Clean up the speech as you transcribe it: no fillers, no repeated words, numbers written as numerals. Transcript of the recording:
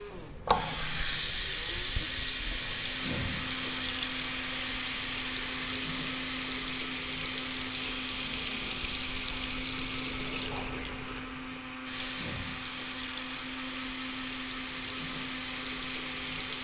(no speech)